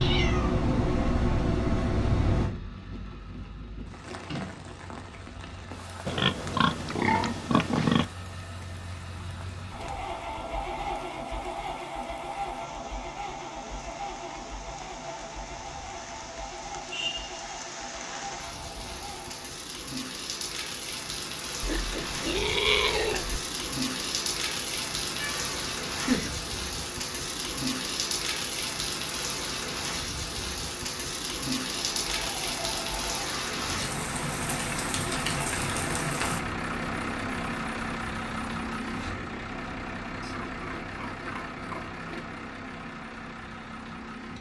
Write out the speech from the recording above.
(no speech)